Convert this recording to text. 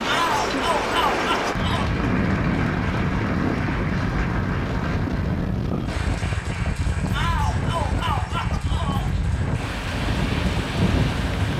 (no speech)